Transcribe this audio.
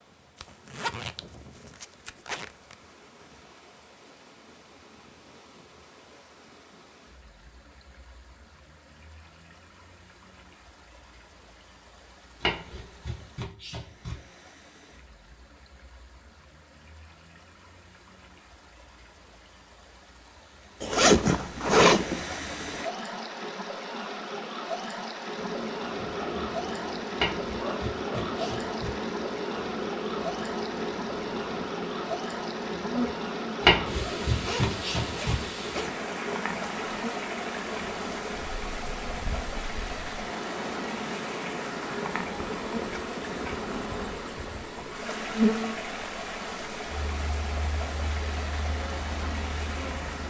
(no speech)